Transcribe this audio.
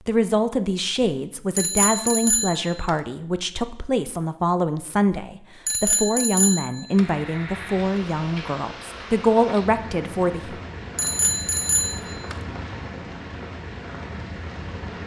The result of these shades was a dazzling pleasure party which took place on the following Sunday, the 4 young men inviting the 4 young girls. The goal erected for the